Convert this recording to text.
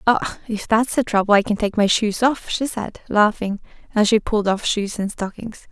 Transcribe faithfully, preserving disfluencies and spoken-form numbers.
"Oh, if that's the trouble, I can take my shoes off," she said, laughing, as she pulled off shoes and stockings.